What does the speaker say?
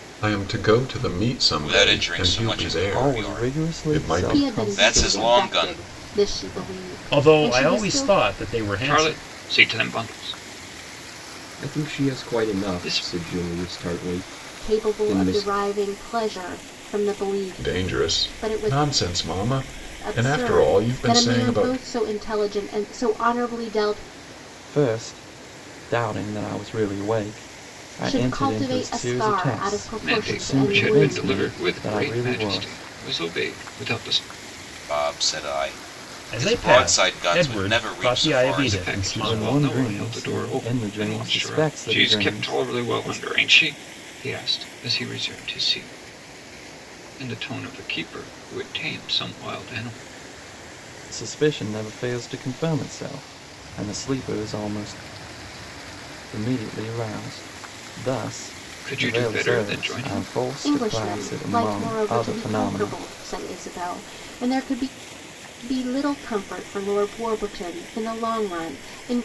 I am to go to the meet someday, and he'll be there. It might be. That's his long gun. Although I always thought that they were handsome. Charlotte, see 10 bundles. I think she has quite enough, said Julius tartly. Capable of deriving pleasure from the belief. Dangerous. But it was nonsense, Mama. Absurd. And after all you've been saying about... both so intelligent and so honorably dealt... First, doubting that I was really awake, I entered into a series of tests which had been delivered with great majesty. Was obeyed without this. Bob, said I. As they passed, Edward thought the eye of Edith and smiled. One dreams, the door open, and the dream suspects that she's kept tolerably well under, ain't she? He asked, as he resumed his seat, in the tone of a keeper who had tamed some wild animal. Suspicion never fails to confirm itself, and the sleeper is almost immediately aroused. Thus, could you do better than join him? Englishmen, like moreover to be comfortable, said Isabel, and there could be little comfort for Lord Warburton in the long run in